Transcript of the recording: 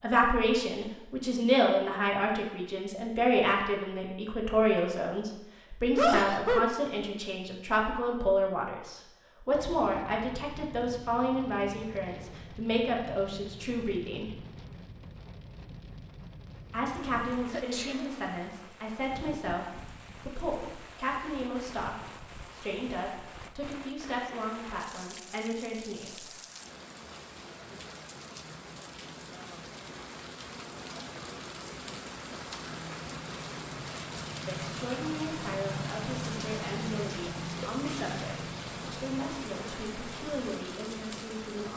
Evaporation, which is nil in the high Arctic regions and very active in the equatorial zones, brings about a constant interchange of tropical and polar waters. What's more, I've detected those falling and rising currents that make up the ocean's true breathing. As the captain was finishing his sentence, I said to myself, "The Pole." Captain Nemo stopped, straightened up, took a few steps along the platform, and returned to me. The extraordinary silence of his sister and humility on the subject, there must be something peculiarly interesting to them all.